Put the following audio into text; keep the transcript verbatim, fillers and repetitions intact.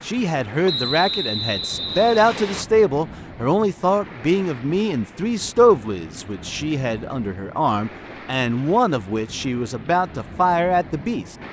She had heard the racket and had sped out to the stable, her only thought being of me and three stove lids which she had under her arm, and one of which she was about to fire at the beast.